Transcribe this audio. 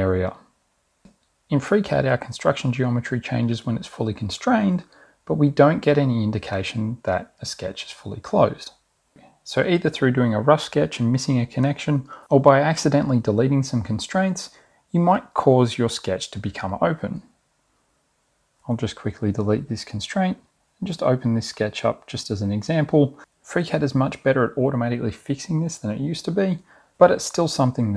area. In FreeCAD, our construction geometry changes when it's fully constrained, but we don't get any indication that a sketch is fully closed. So either through doing a rough sketch and missing a connection, or by accidentally deleting some constraints, you might cause your sketch to become open. I'll just quickly delete this constraint and just open this sketch up just as an example. FreeCAD is much better at automatically fixing this than it used to be, but it's still something